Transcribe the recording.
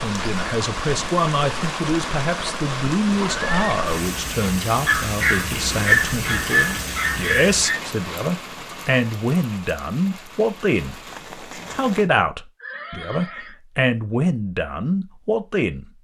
when dinner has oppressed one, I think it is perhaps the gloomiest hour which turns out of the sad 24. Yes, said the other. And when done, what then? How get out? The other. And when done, what then?